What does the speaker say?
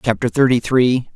Chapter 33,